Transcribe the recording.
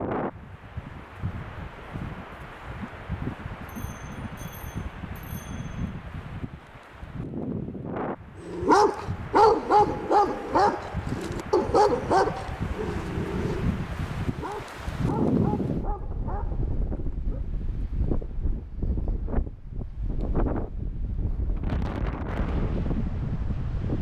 (no speech)